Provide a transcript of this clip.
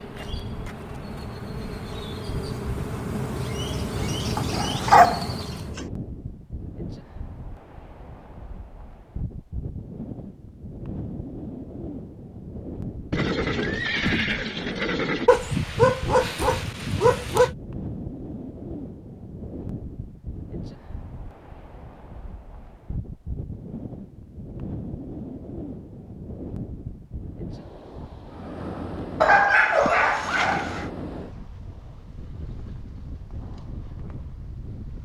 (no speech)